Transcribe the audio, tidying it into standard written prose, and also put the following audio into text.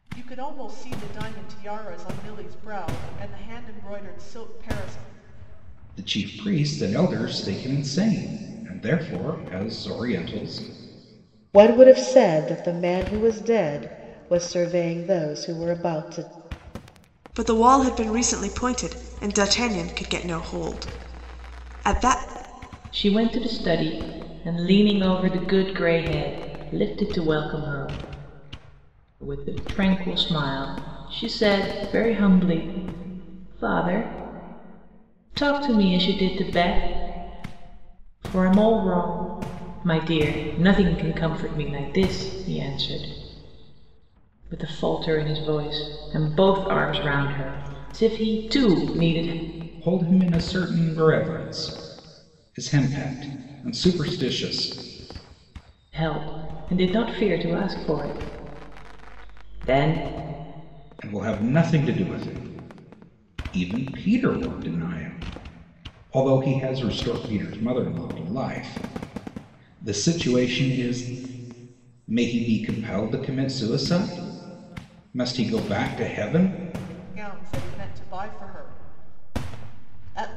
You could almost see the diamond tiaras on Millie's brow and the hand-embroidered silk parasol. The chief priests and elders think him insane, and therefore, as Orientals, one would have said that the man who was dead was surveying those who were about to. But the wall had been recently pointed, and D'Artagnan could get no hold. At that, she went to the study, and leaning over the good grey head, lifted to welcome her. With a tranquil smile, she said very humbly, "Father, talk to me as you did to Beth, for I'm all wrong." "My dear, nothing can comfort me like this," he answered, with a falter in his voice, and both arms round her, as if he, too, needed. Hold him in a certain reverence, is henpecked and superstitious. Help, and did not fear to ask for it. Then, and will have nothing to do with it. Even Peter won't deny him, although he has restored Peter's mother-in-law to life. The situation is, may he be compelled to commit suicide? Must he go back to heaven? Gowns that he meant to buy for her.